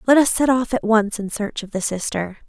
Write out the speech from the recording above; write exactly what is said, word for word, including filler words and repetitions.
Let us set off at once in search of the sister.